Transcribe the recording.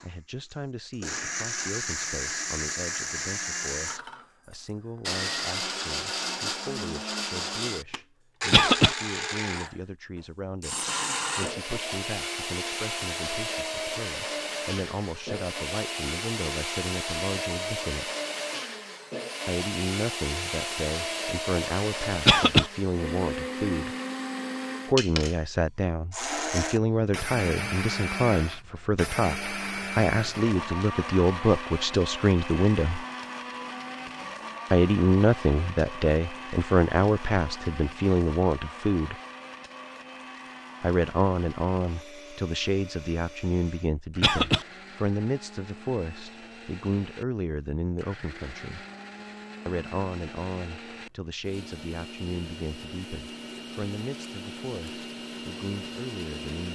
I had just time to see, across the open space on the edge of the denser forest, a single large ash tree whose foliage showed bluish against the clear green of the other trees around it. Then she pushed me back with an expression of impatience and terror, and then almost shut out the light from the window by setting up a large old book in it. I had eaten nothing that day, and for an hour past I had been feeling the want of food. Accordingly, I sat down, and feeling rather tired and disinclined for further talk, I asked leave to look at the old book which still screened the window. I had eaten nothing that day, and for an hour past had been feeling the want of food. I read on and on, till the shades of the afternoon began to deepen, for in the midst of the forest it gleamed earlier than in the open country. I read on and on, till the shades of the afternoon began to deepen, for in the midst of the forest it gleamed earlier than in